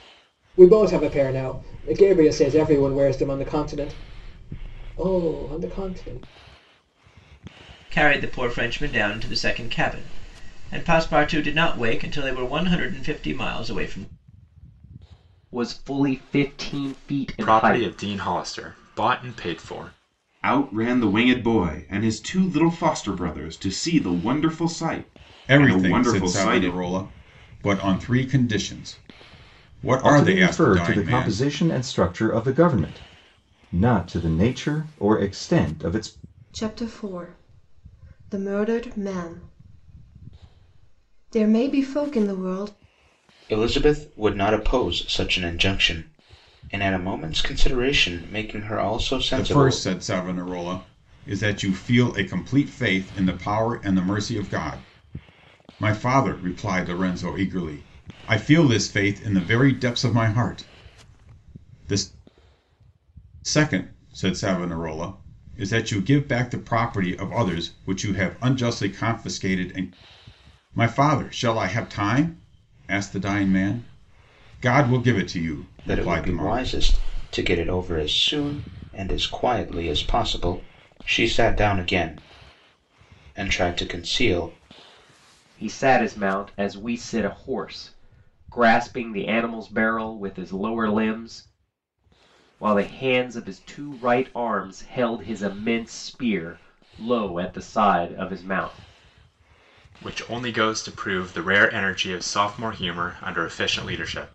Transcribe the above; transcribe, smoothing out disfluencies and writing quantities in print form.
We both have a pair now. Gabriel says everyone wears them on the continent. Oh, on the continent. Carried the poor Frenchman down into the second cabin, and Passepartout did not wake until they were 150 miles away from... Was fully 15 feet in height. Property of Dean Hollister, bought and paid for. Out ran the winged boy and his 2 little foster brothers to see the wonderful sight. Everything, said Savonarola, but on 3 conditions. What are they? Asked the dying man. To the composition and structure of the government, not to the nature or extent of its... Chapter 4. The Murdered Man. There may be folk in the world... Elizabeth would not oppose such an injunction, and at a moment's consideration making her also sensible... The first, said Savonarola, is that you feel a complete faith in the power and the mercy of God. My father, replied Lorenzo eagerly, I feel this faith in the very depths of my heart. This second, said Savonarola, is that you give back the property of others which you have unjustly confiscated and... My father, shall I have time? Asked the dying man. God will give it to you, that replied the monk. It would be wisest to get it over as soon and as quietly as possible. She sat down again and tried to conceal. He sat his mount as we sit a horse, grasping the animal's barrel with his lower limbs, while the hands of his 2 right arms held his immense spear low at the side of his mouth. Which only goes to prove the rare energy of sophomore humor under efficient leadership.